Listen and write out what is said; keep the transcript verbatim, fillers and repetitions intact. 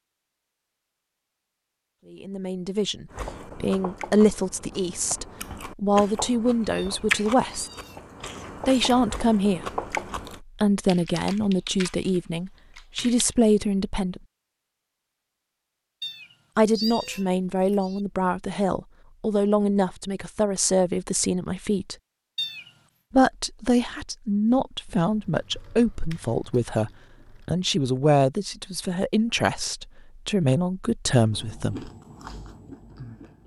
in the main division, being a little to the east, while the two windows were to the west. They shan't come here. And then again, on the Tuesday evening, she displayed her independence. I did not remain very long on the brow of the hill, although long enough to make a thorough survey of the scene at my feet. But they had not found much open fault with her, and she was aware that it was for her interest to remain on good terms with them.